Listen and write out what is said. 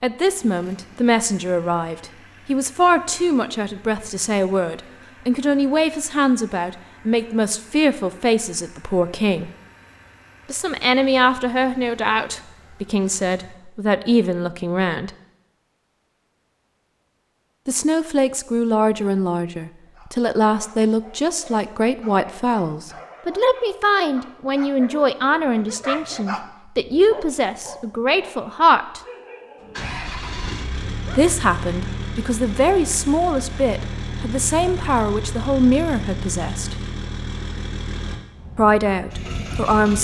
At this moment, the messenger arrived. He was far too much out of breath to say a word, and could only wave his hands about and make the most fearful faces at the poor king. "There's some enemy after her, no doubt," the king said, without even looking round. The snowflakes grew larger and larger, till at last they looked just like great white fowls. "But let me find, when you enjoy honor and distinction, that you possess a grateful heart." This happened because the very smallest bit had the same power which the whole mirror had possessed. Cried out, her arms